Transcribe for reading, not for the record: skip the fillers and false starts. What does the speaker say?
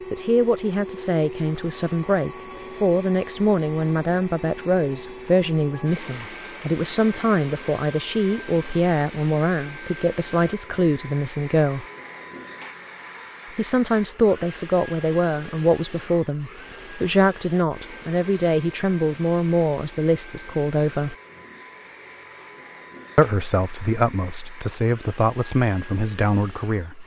But here what he had to say came to a sudden break, for the next morning when Madame Babette rose, Virginie was missing, and it was some time before either she or Pierre or Morin could get the slightest clue to the missing girl. He sometimes thought they forgot where they were and what was before them, but Jacques did not, and every day he trembled more and more as the list was called over. She put herself to the utmost to save the thoughtless man from his downward career.